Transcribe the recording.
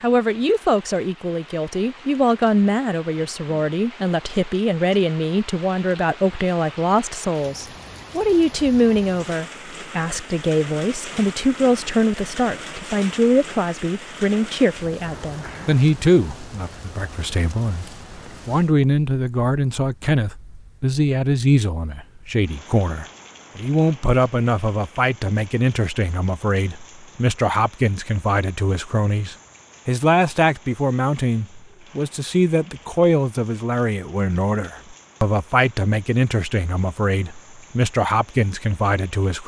However, you folks are equally guilty. You've all gone mad over your sorority and left Hippie and Reddy and me to wander about Oakdale like lost souls. What are you two mooning over? Asked a gay voice, and the two girls turned with a start to find Julia Crosby grinning cheerfully at them. Then he, too, left the breakfast table and, wandering into the garden, saw Kenneth busy at his easel in a shady corner. He won't put up enough of a fight to make it interesting, I'm afraid, Mr. Hopkins confided to his cronies. His last act before mounting was to see that the coils of his lariat were in order. Of a fight to make it interesting, I'm afraid, Mr. Hopkins confided to his